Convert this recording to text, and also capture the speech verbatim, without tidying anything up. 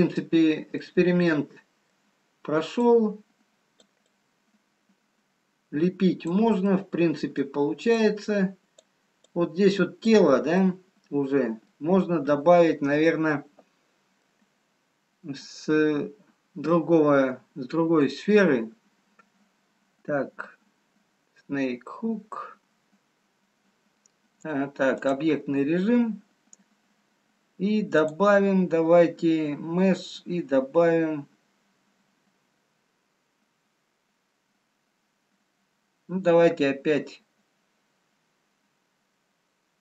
В принципе, эксперимент прошел. Лепить можно, в принципе, получается. Вот здесь вот тело, да, уже можно добавить, наверное, с другого, с другой сферы. Так, Snake Hook. А, так, объектный режим. И добавим, давайте Mesh и добавим. Ну, давайте опять